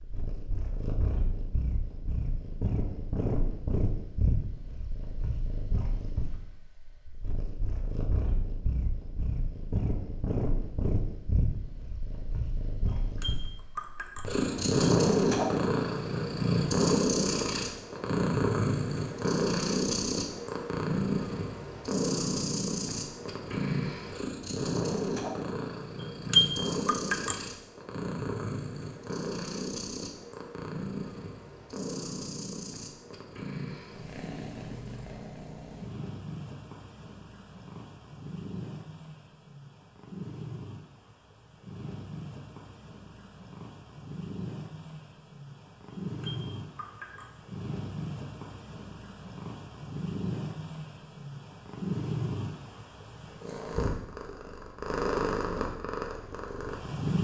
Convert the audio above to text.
(no speech)